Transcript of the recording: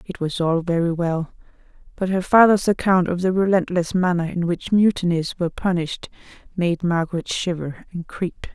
It was all very well, but her father's account of the relentless manner in which mutinies were punished made Margaret shiver and creep.